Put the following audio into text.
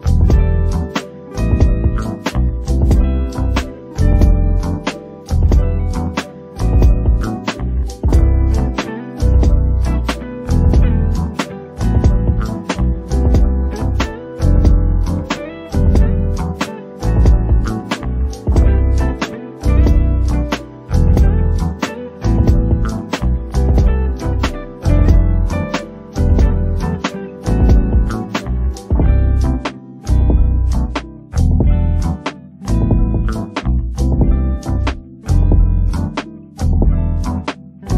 (no speech)